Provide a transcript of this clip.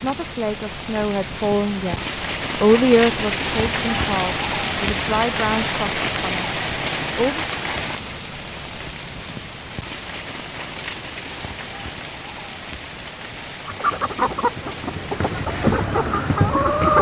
Not a flake of snow had fallen yet. All the earth was caked in salt, with a dry brown crust upon it.